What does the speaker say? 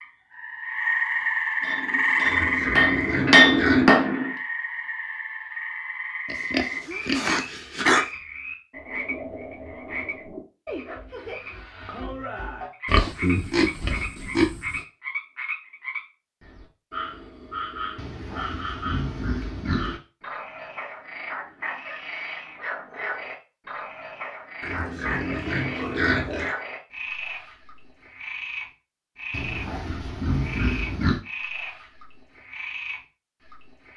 (no speech)